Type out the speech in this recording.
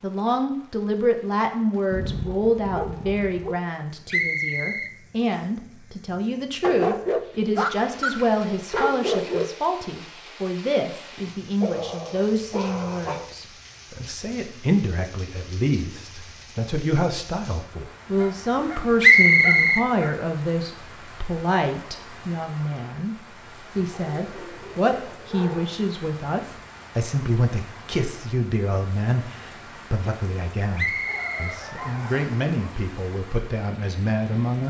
The long, deliberate Latin words rolled out very grand to his ear, and, to tell you the truth, it is just as well his scholarship was faulty, for this is the English of those same words. Say it indirectly at least. That's what you have style for. Will some person inquire of this polite young man, he said, what he wishes with us? I simply want to kiss you, dear old man, but luckily I can't. A great many people were put down as mad among us.